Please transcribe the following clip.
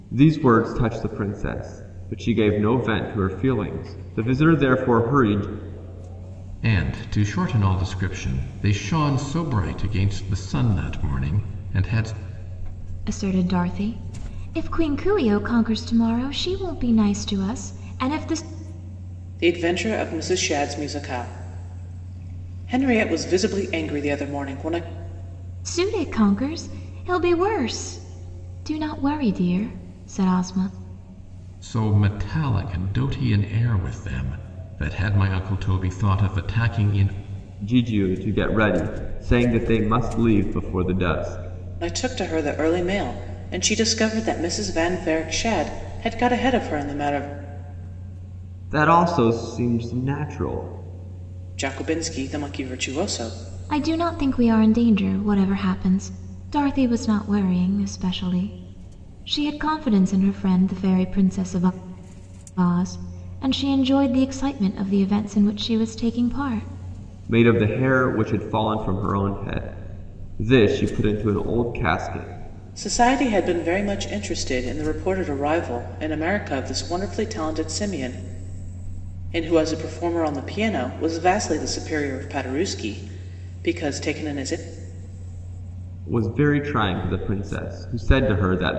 These words touched the princess, but she gave no vent to her feelings. The visitor therefore hurried, and, to shorten all description, they shone so bright against the sun that morning, and had... asserted Dorothy. If Queen Coo ee oh conquers tomorrow, she won't be nice to us, and if this... The Adventure of Mrs. Shadd's Musicale. Henriette was visibly angry the other morning when I... Sudik conquers, it'll be worse. Do not worry, dear, said Ozma. So metallic and doty an air with them, that had my Uncle Toby thought of attacking in... Jijiu to get ready, saying that they must leave before the dusk. I took to her the early mail, and she discovered that Mrs. Van Varick Shadd had got ahead of her in the matter of... That also seems natural. Jakubinski, the monkey virtuoso. I do not think we are in danger, whatever happens. Dorothy was not worrying, especially. She had confidence in her friend, the fairy princess of Oz, and she enjoyed the excitement of the events in which she was taking part. Made of the hair which had fallen from her own head. This she put into an old casket. Society had been very much interested in the reported arrival in America of this wonderfully talented simian, and who as a performer on the piano was vastly the superior of Paderewski, because taken in as it was very trying for the princess, who said to her that